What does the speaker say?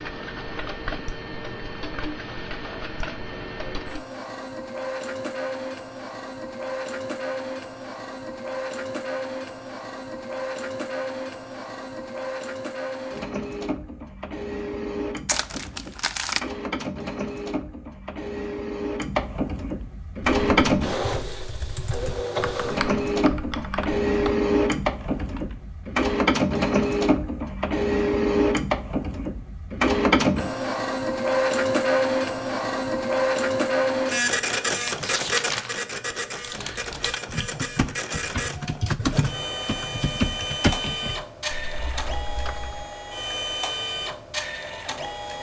(no speech)